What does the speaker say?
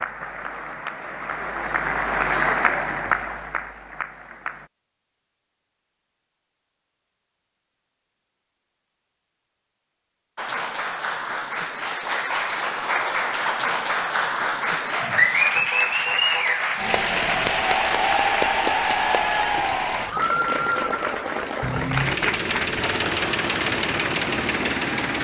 (no speech)